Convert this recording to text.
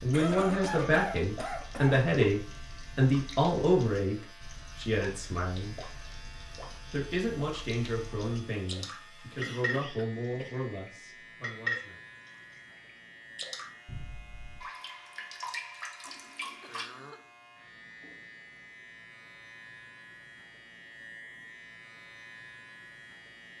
When one has the backache, and the headache, and the all-over ache, she added, smiling, there isn't much danger of growing vain because of a ruffle more or less on one's neck.